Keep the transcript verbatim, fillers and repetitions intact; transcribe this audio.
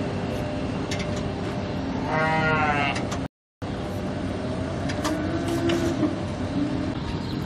(no speech)